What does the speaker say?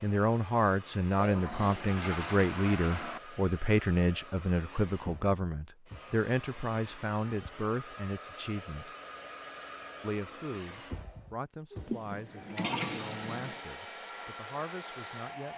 in their own hearts and not in the promptings of a great leader or the patronage of an equivocal government. Their enterprise found its birth and its achievement. Of food brought them supplies as long as their own lasted, but the harvest was not yet